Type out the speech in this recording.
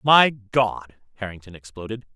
My God! Harrington exploded.